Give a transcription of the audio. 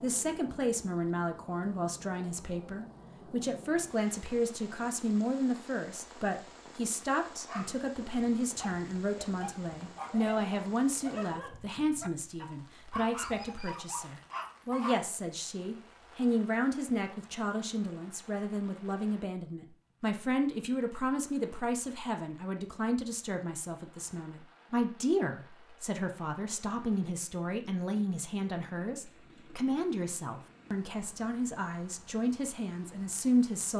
This second place, murmured Malicorne, whilst drawing his paper, which at first glance appears to cost me more than the first, but he stopped and took up the pen in his turn and wrote to Montalais. No, I have one suit left, the handsomest even, but I expect a purchaser. Well, yes, said she, hanging round his neck with childish indolence rather than with loving abandonment. My friend, if you were to promise me the price of heaven, I would decline to disturb myself at this moment. My dear, said her father, stopping in his story and laying his hand on hers, command yourself. And cast down his eyes, joined his hands, and assumed his soul.